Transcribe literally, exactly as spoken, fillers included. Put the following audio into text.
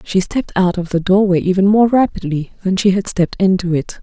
She stepped out of the doorway even more rapidly than she had stepped into it.